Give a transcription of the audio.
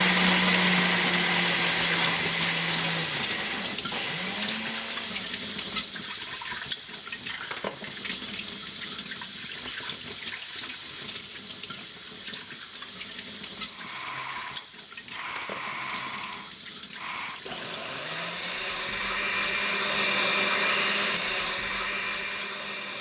(no speech)